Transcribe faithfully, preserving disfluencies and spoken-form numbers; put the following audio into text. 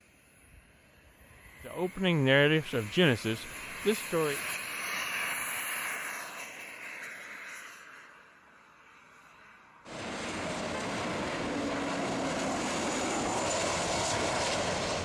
The opening narratives of Genesis, this story